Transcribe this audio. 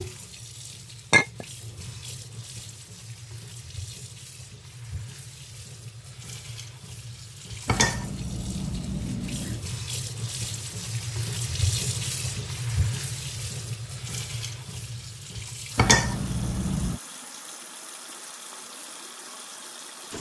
(no speech)